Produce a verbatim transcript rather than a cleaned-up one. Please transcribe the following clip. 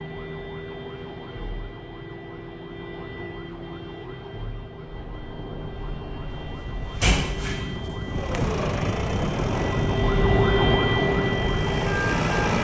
(no speech)